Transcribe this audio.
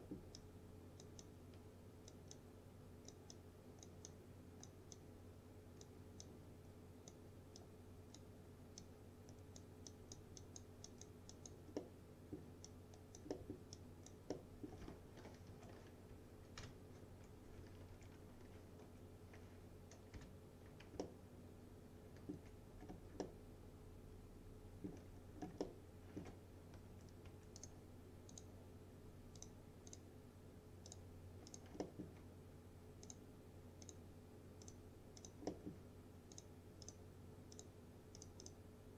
(no speech)